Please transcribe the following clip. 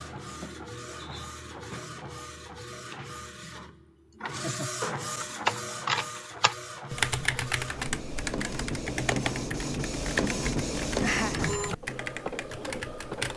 (no speech)